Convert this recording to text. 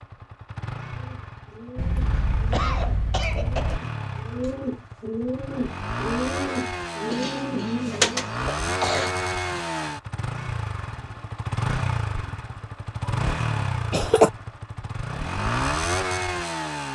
(no speech)